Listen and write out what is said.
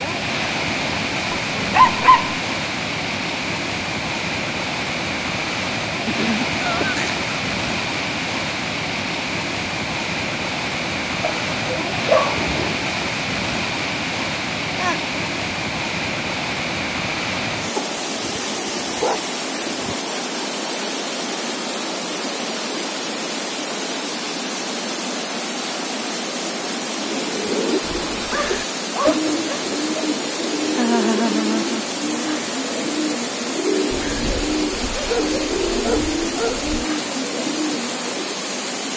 (no speech)